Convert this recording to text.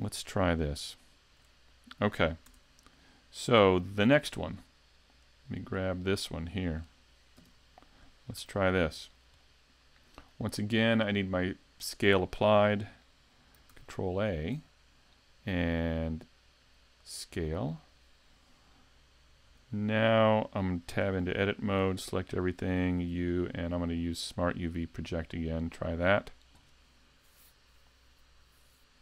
Let's try this. Okay. So the next one. Let me grab this one here. Let's try this. Once again, I need my scale applied. Control A. And scale. Now I'm going to tab into edit mode, select everything, U, and I'm going to use Smart UV Project again. Try that.